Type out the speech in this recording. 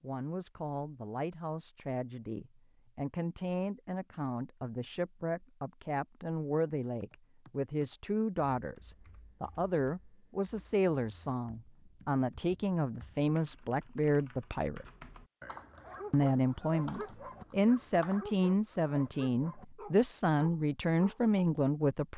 One was called The Lighthouse Tragedy, and contained an account of the shipwreck of Captain Worthylake with his 2 daughters. The other was a sailor's song on the taking of the famous Blackbeard the pirate and that employment. In 1717, this son returned from England with a